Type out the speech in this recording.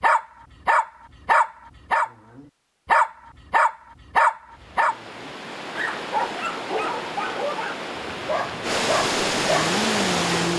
(no speech)